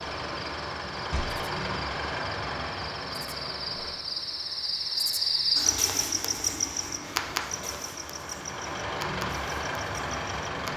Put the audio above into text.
(no speech)